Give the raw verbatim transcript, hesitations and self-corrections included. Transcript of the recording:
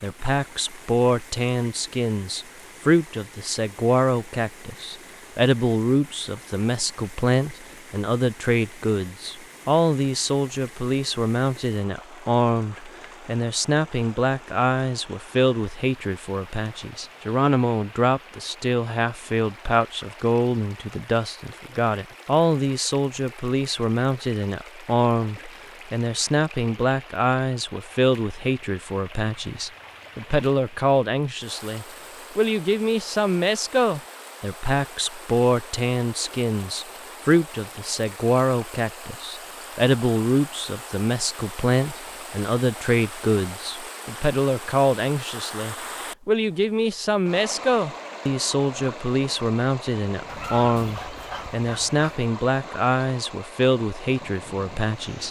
Their packs bore tanned skins, fruit of the saguaro cactus, edible roots of the mescal plant, and other trade goods. All these soldier police were mounted and armed, and their snapping black eyes were filled with hatred for Apaches. Geronimo dropped the still half-filled pouch of gold into the dust and forgot it. All these soldier police were mounted and armed, and their snapping black eyes were filled with hatred for Apaches. The peddler called anxiously, "Will you give me some mescal?" Their packs bore tanned skins, fruit of the saguaro cactus, edible roots of the mescal plant, and other trade goods. The peddler called anxiously, "Will you give me some mescal?" These soldier police were mounted and armed, and their snapping black eyes were filled with hatred for Apaches.